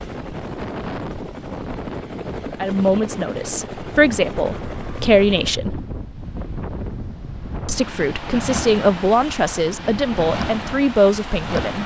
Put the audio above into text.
at a moment's notice. For example, carination. Stick fruit, consisting of blonde tresses, a dimple, and 3 bows of pink ribbon.